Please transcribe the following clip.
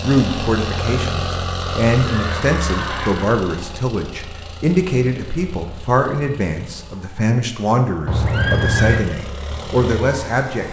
rude fortifications, and an extensive, though barbarous, tillage, indicated a people far in advance of the famished wanderers of the Saguenay, or the less abject